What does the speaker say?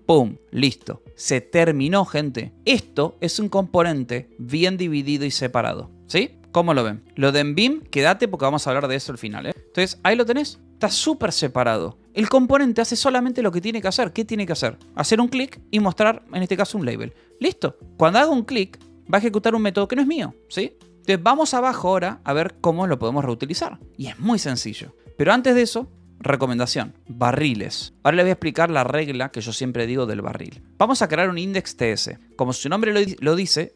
¡Pum! Listo. Se terminó, gente. Esto es un componente bien dividido y separado. ¿Sí? ¿Cómo lo ven? Lo de NVIM, quédate porque vamos a hablar de eso al final, ¿eh? Entonces, ahí lo tenés. Está súper separado. El componente hace solamente lo que tiene que hacer. ¿Qué tiene que hacer? Hacer un clic y mostrar, en este caso, un label. ¡Listo! Cuando haga un clic, va a ejecutar un método que no es mío, ¿sí? Entonces, vamos abajo ahora a ver cómo lo podemos reutilizar. Y es muy sencillo. Pero antes de eso, recomendación, barriles. Ahora les voy a explicar la regla que yo siempre digo del barril. Vamos a crear un index.ts. Como su nombre lo dice,